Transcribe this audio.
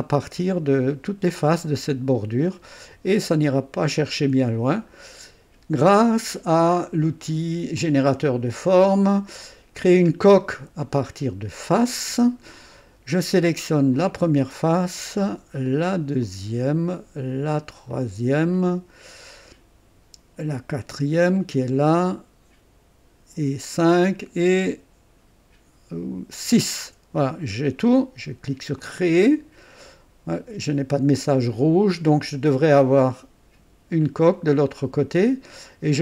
à partir de toutes les faces de cette bordure et ça n'ira pas chercher bien loin grâce à l'outil générateur de forme. Créer une coque à partir de faces. Je sélectionne la première face, la deuxième, la troisième, la quatrième qui est là, et 5 et 6. Voilà, j'ai tout. Je clique sur créer. Je n'ai pas de message rouge, donc je devrais avoir une coque de l'autre côté. Et